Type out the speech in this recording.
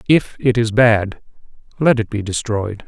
If it is bad, let it be destroyed.